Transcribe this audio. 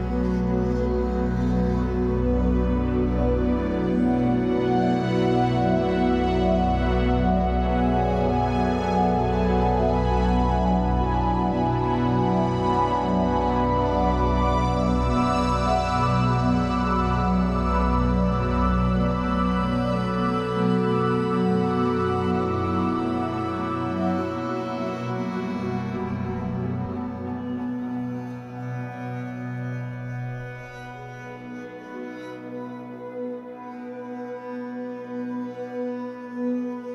(no speech)